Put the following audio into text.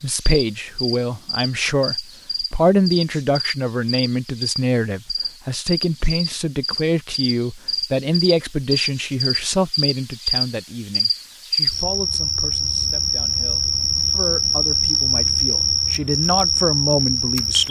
Miss Page, who will, I am sure, pardon the introduction of her name into this narrative, has taken pains to declare to you that in the expedition she herself made into town that evening, she followed some person's step downhill. For other people might feel, she did not for a moment believe the story.